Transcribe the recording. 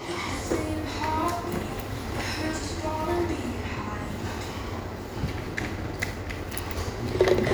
(no speech)